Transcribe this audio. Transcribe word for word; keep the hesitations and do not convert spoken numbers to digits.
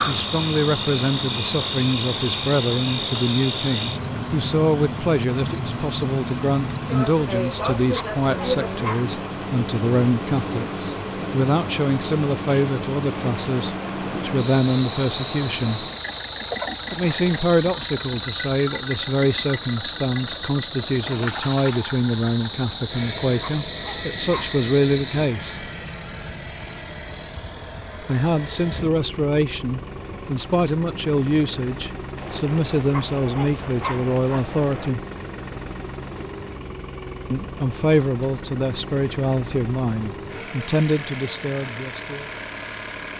He strongly represented the sufferings of his brethren to the new king, who saw with pleasure that it was possible to grant indulgence to these quiet sectaries and to the Roman Catholics, without showing similar favour to other classes which were then under persecution. It may seem paradoxical to say that this very circumstance constituted a tie between the Roman Catholic and the Quaker, yet such was really the case. They had, since the Restoration, in spite of much ill usage, submitted themselves meekly to the royal authority, unfavourable to their spirituality of mind, and tended to disturb the austere